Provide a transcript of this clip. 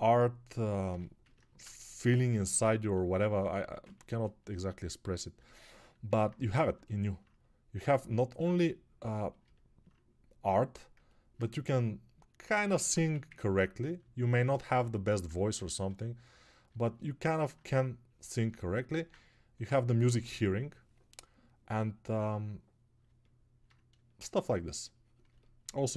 art feeling inside you or whatever. I cannot exactly express it, but you have it in you. You have not only art, but you can kind of sing correctly. You may not have the best voice or something, but you kind of can sing correctly. You have the music hearing and stuff like this. Also,